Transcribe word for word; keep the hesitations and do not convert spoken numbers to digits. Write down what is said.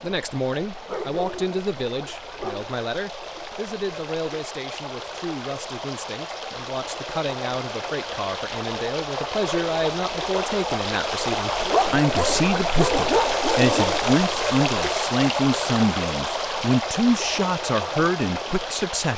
The next morning, I walked into the village, mailed my letter, visited the railway station with true rustic instinct, and watched the cutting out of a freight car for Annandale with a pleasure I had not before taken in that proceeding. I am to see the pistol as it glints under the slanting sunbeams, when two shots are heard in quick succession.